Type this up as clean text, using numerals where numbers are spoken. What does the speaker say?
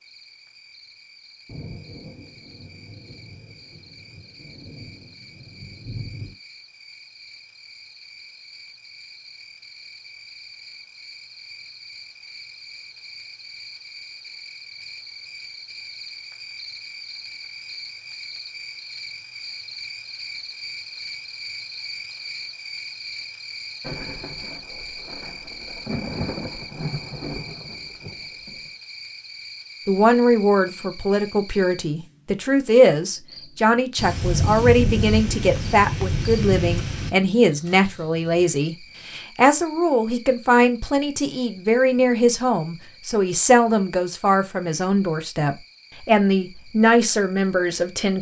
The one reward for political purity. The truth is, Johnny Chuck was already beginning to get fat with good living, and he is naturally lazy. As a rule, he can find plenty to eat very near his home, so he seldom goes far from his own doorstep. And the nicer members of Tin